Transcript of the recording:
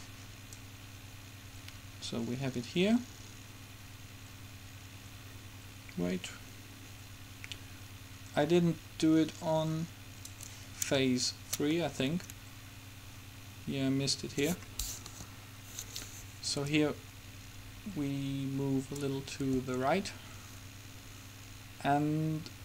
So we have it here. Wait. I didn't do it on phase 3, I think. Yeah, I missed it here. So here we move a little to the right, and